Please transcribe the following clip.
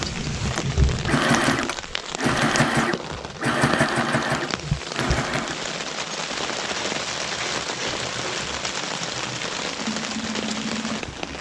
(no speech)